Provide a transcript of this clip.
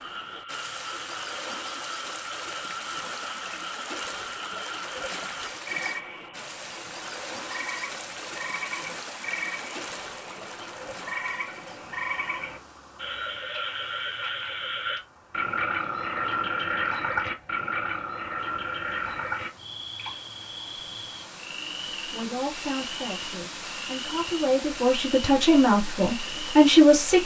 was all sound falsehood, and talked away before she could touch a mouthful, and she was sick